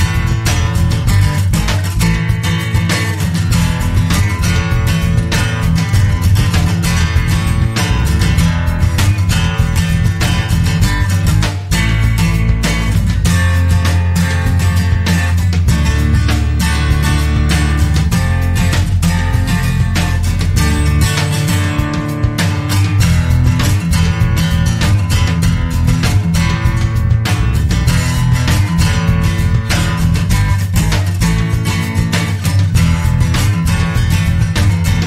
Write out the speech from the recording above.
(no speech)